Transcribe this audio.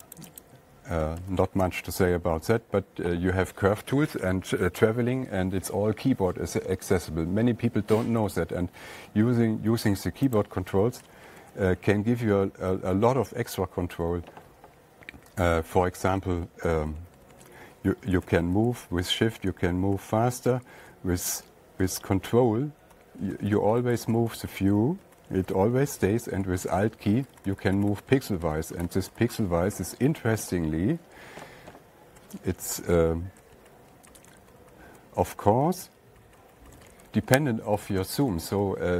Not much to say about that, but you have curve tools and traveling, and it's all keyboard is accessible. Many people don't know that, and using the keyboard controls can give you a lot of extra control. For example, you can move with shift, you can move faster. With control, you always move the view. It always stays, and with Alt key you can move pixel-wise, and this pixel-wise is interestingly, it's of course dependent of your zoom. So